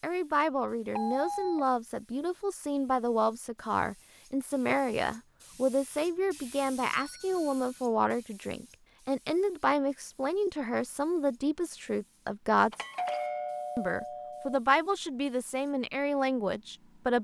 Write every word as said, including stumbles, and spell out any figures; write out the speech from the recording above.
Every Bible reader knows and loves that beautiful scene by the well of Sychar in Samaria, where the Savior began by asking a woman for water to drink, and ended by explaining to her some of the deepest truths of God's number. For the Bible should be the same in every language, but a